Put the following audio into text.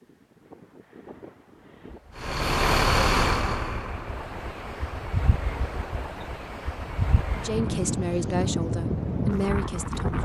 Jane kissed Mary's bare shoulder, and Mary kissed the top of